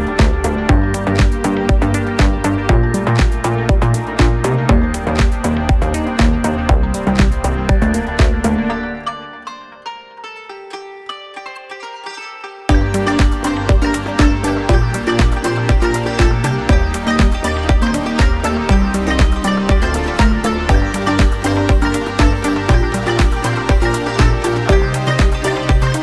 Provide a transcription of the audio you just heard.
(no speech)